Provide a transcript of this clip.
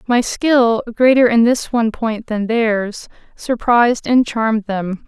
My skill, greater in this one point than theirs, surprised and charmed them.